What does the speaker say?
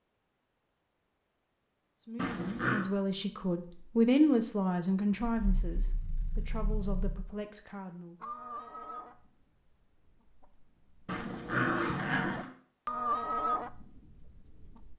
Smoothing as well as she could, with endless lies and contrivances, the troubles of the perplexed cardinal.